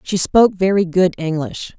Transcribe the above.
She spoke very good English.